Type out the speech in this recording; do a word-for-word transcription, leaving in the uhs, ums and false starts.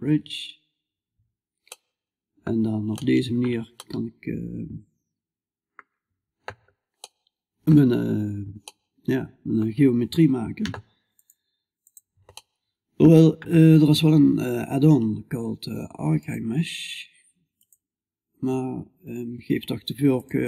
bridge. En dan op deze manier kan ik uh, mijn, uh, ja, mijn geometrie maken. Well, uh, er is wel een uh, add-on called uh, ArchiMesh, maar um, geeft toch de voorkeur